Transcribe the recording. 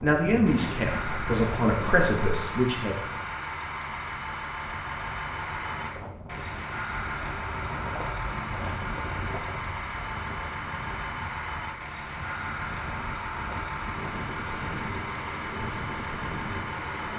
Now the enemy's camp was upon a precipice which had